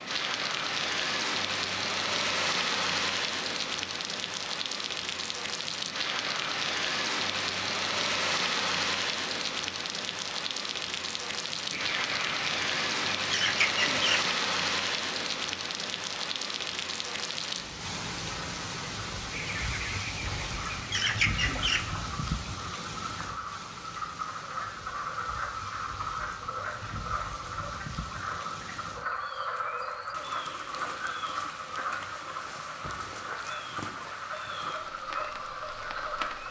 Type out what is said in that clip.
(no speech)